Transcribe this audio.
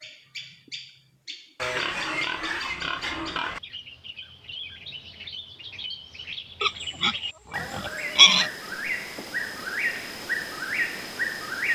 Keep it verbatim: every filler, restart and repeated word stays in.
(no speech)